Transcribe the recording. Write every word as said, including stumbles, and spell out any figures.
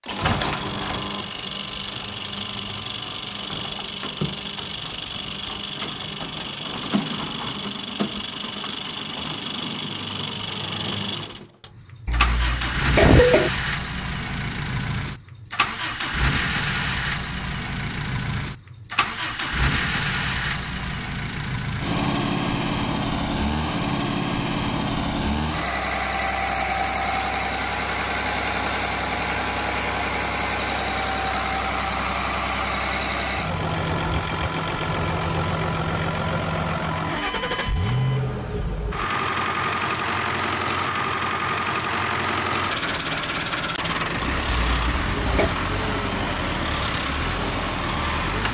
(no speech)